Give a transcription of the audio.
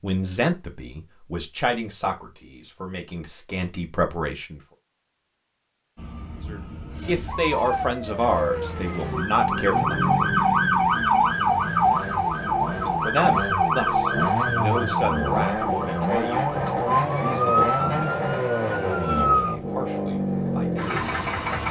when Xanthippe was chiding Socrates for making scanty preparation for it. If they are friends of ours, they will not care for them. For them, thus, no sudden wrath will betray you. Partially by